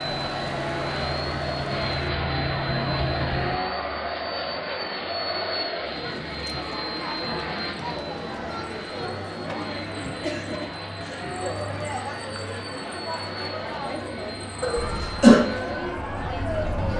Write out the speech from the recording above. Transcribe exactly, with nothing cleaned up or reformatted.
(no speech)